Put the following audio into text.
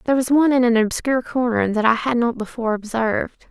There was one in an obscure corner that I had not before observed.